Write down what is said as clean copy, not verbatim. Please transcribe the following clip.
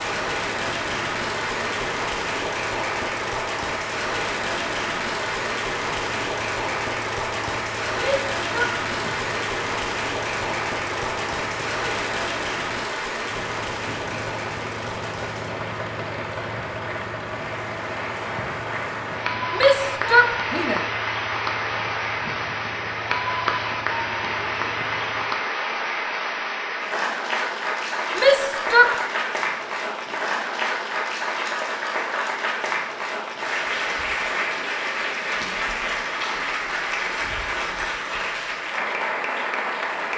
(no speech)